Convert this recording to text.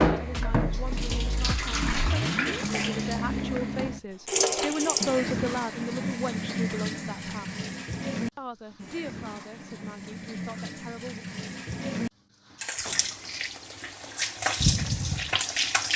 By the time it's wandering in at our path, but it pleased me that their actual faces, they were not those of the lad and the little wench who belonged to that path. "Father, dear father," said Maggie, who thought that terrible